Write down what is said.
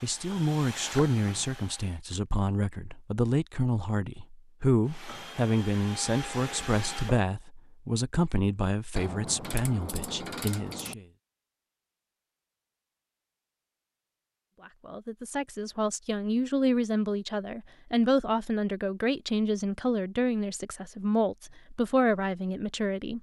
A still more extraordinary circumstance is upon record of the late Colonel Hardy, who, having been sent for express to Bath, was accompanied by a favorite spaniel bitch in his chaise. Blackwell that the sexes, whilst young, usually resemble each other, and both often undergo great changes in colour during their successive moults, before arriving at maturity.